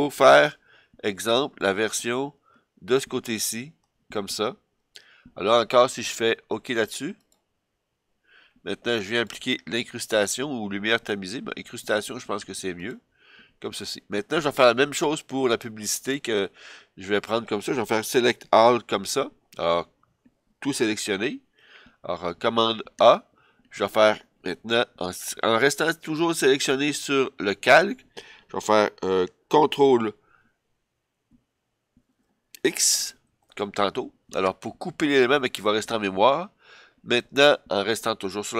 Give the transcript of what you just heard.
faut faire, exemple, la version de ce côté-ci, comme ça. Alors encore, si je fais OK là-dessus, maintenant je viens appliquer l'incrustation ou lumière tamisée. Ben, incrustation, je pense que c'est mieux. Comme ceci. Maintenant, je vais faire la même chose pour la publicité que je vais prendre comme ça. Je vais faire Select All comme ça. Alors, tout sélectionner. Alors, commande A. Je vais faire maintenant, en restant toujours sélectionné sur le calque, je vais faire CTRL X, comme tantôt. Alors, pour couper l'élément, mais qui va rester en mémoire. Maintenant, en restant toujours sur